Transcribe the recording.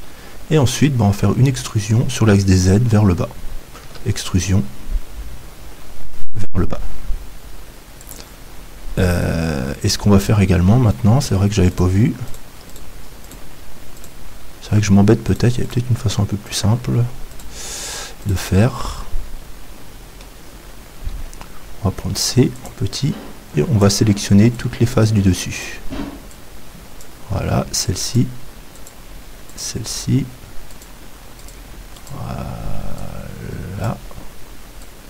Et ensuite, on va faire une extrusion sur l'axe des Z vers le bas. Extrusion vers le bas. Et ce qu'on va faire également maintenant, c'est vrai que j'avais pas vu. C'est vrai que je m'embête peut-être, il y a peut-être une façon un peu plus simple de faire. On va prendre C en petit et on va sélectionner toutes les faces du dessus. Voilà, celle-ci, celle-ci. Voilà.